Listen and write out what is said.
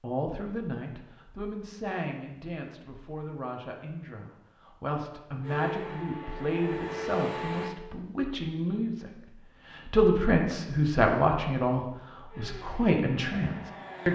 All through the night the women sang and danced before the Raja Indra, whilst a magic lute played of itself the most bewitching music, till the Prince, who sat watching it all, was quite entranced.